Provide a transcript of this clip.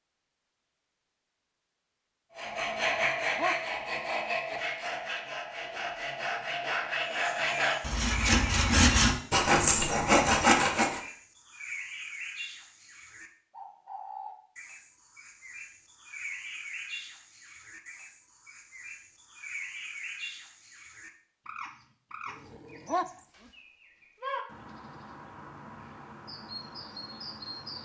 What?